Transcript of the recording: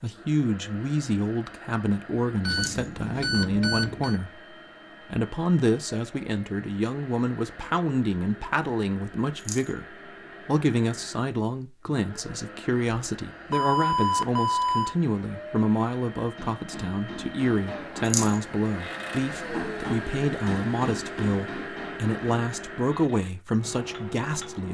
A huge, wheezy old cabinet organ was set diagonally in one corner, and upon this, as we entered, a young woman was pounding and paddling with much vigor, while giving us sidelong glances of curiosity. There are rapids almost continually from a mile above Prophetstown to Erie, 10 miles below. We paid our modest bill, and at last broke away from such ghastly